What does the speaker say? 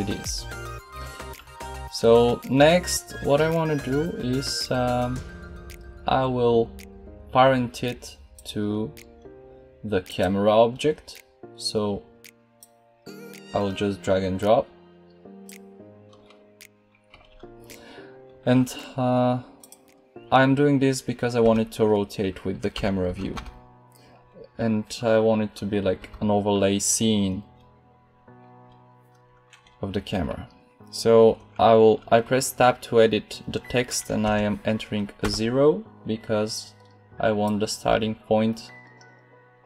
it is. So next, what I want to do is I will parent it to the camera object. So I will just drag and drop. And I'm doing this because I want it to rotate with the camera view. And I want it to be like an overlay scene of the camera. So I press tab to edit the text, and I am entering a 0 because I want the starting point